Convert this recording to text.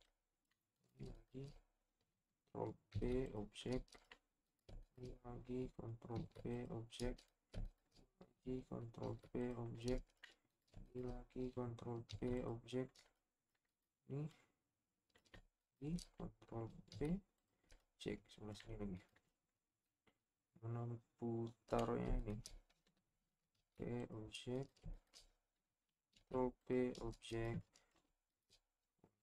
lagi Ctrl P objek, ini lagi Ctrl P objek, lagi Ctrl P objek, ini lagi Ctrl P objek, ini Ctrl P cek sebelah sini lagi. Mana putarnya ini? P objek, Ctrl P objek,